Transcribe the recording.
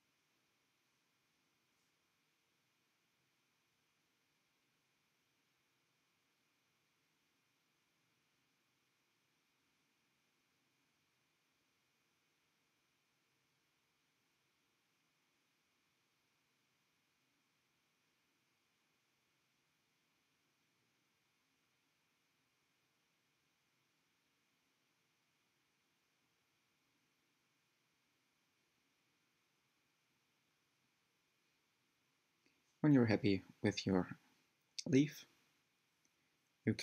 When you're happy with your leaf,